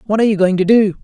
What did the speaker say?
What are you going to do?